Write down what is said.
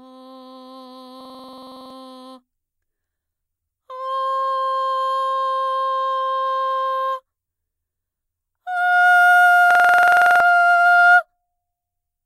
(no speech)